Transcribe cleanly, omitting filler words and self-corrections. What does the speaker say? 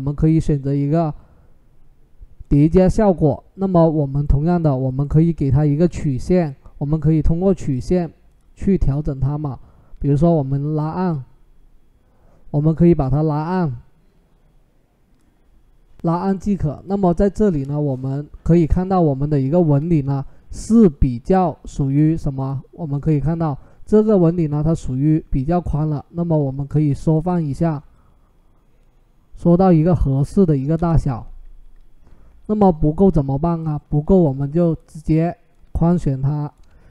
我们可以选择一个叠加效果。那么我们同样的，我们可以给它一个曲线，我们可以通过曲线去调整它嘛。比如说我们拉暗，我们可以把它拉暗即可。那么在这里呢，我们可以看到我们的一个纹理呢是比较属于什么？我们可以看到这个纹理呢，它属于比较宽了。那么我们可以缩放一下，缩到一个合适的一个大小。那么不够怎么办啊？不够我们就直接宽选它，